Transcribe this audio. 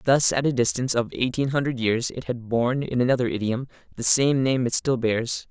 Thus, at a distance of 1800 years, it had borne, in another idiom, the same name it still bears,